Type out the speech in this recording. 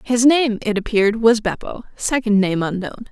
His name, it appeared, was Beppo, second name unknown.